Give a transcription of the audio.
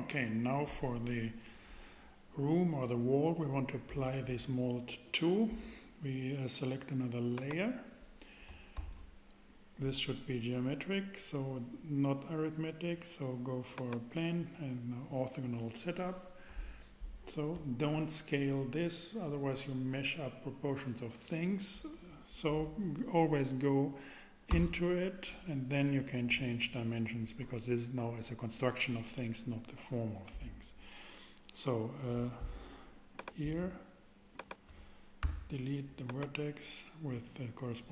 Okay, now for the room or the wall we want to apply this mold to. We select another layer. This should be geometric, so not arithmetic, so go for a plane and orthogonal setup. So don't scale this, otherwise you mesh up proportions of things. So always go into it and then you can change dimensions, because this now is a construction of things, not the form of things. So here, delete the vertex with the corresponding